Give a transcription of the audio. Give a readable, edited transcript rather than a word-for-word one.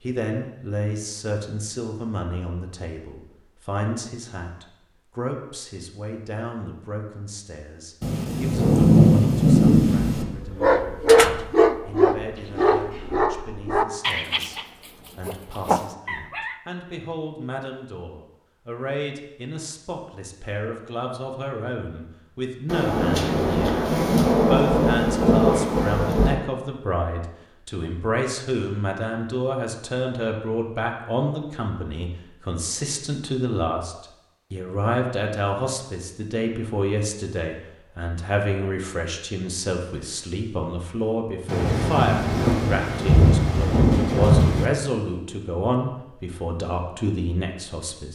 He then lays certain silver money on the table, finds his hat, gropes his way down the broken stairs, gives a little money to some brown-ridden man in bed in a low couch beneath the stairs, and passes out. And behold Madame Dor, arrayed in a spotless pair of gloves of her own, with no hand, both hands clasped round the neck of the bride, to embrace whom Madame Dor has turned her broad back on the company, consistent to the last. He arrived at our hospice the day before yesterday, and having refreshed himself with sleep on the floor before the fire, wrapped in his cloak, was resolute to go on before dark to the next hospice.